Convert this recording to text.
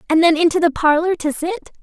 and then into the parlor to sit.